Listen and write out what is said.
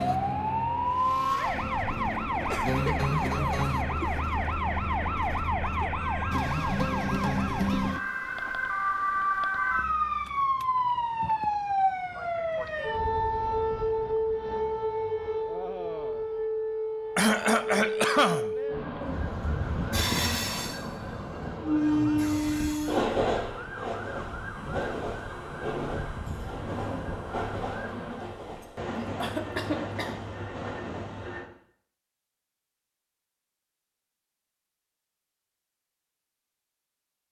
(no speech)